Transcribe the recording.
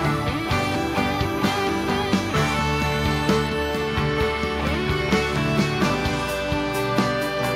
(no speech)